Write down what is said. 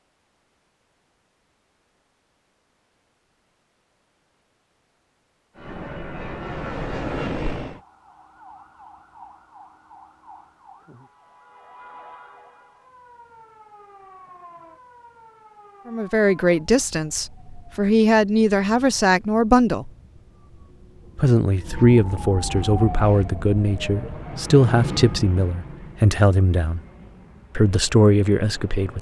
From a very great distance, for he had neither haversack nor bundle. Presently 3 of the foresters overpowered the good-natured, still half-tipsy miller, and held him down. Heard the story of your escapade with